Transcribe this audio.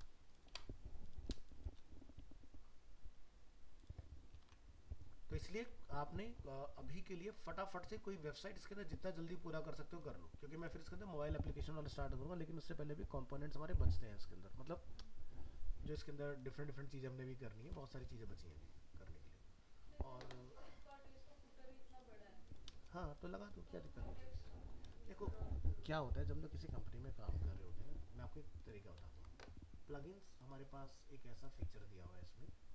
तो इसलिए आपने अभी के लिए फटाफट से कोई वेबसाइट इसके अंदर जितना जल्दी पूरा कर सकते हो कर लो, क्योंकि मैं फिर इसके अंदर मोबाइल एप्लीकेशन वाला स्टार्ट करूँगा, लेकिन उससे पहले भी कंपोनेंट्स हमारे बचते हैं इसके अंदर, मतलब जो इसके अंदर डिफरेंट चीज़ें हमने भी करनी है, बहुत सारी चीज़ें बची हैं करने के लिए। और हाँ तो लगा दो, क्या दिक्कत है। देखो क्या होता है, जब लोग किसी कंपनी में काम कर रहे होते हैं ना, मैं आपको एक तरीका बताता हूँ। प्लगइन्स हमारे पास एक ऐसा फीचर दिया हुआ है इसमें